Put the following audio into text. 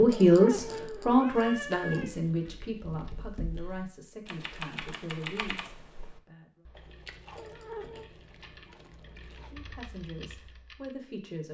Hills, broad rice valleys in which people are puddling the rice a second time before the weeds. Bad roads. Few passengers were the features of